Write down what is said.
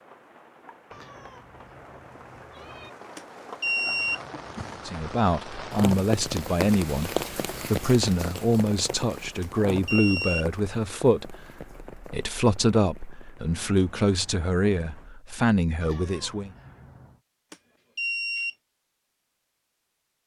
About, unmolested by anyone, the prisoner almost touched a grey bluebird with her foot. It fluttered up and flew close to her ear, fanning her with its wing.